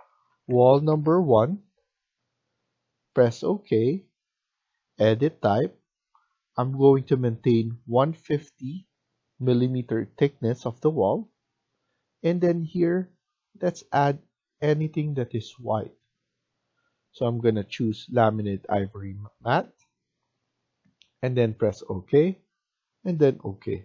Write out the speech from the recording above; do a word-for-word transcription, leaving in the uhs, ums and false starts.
wall number one, press OK, edit type. I'm going to maintain one hundred fifty millimeter thickness of the wall, and then here let's add anything that is white. So I'm going to choose laminate ivory matte, and then press OK, and then OK.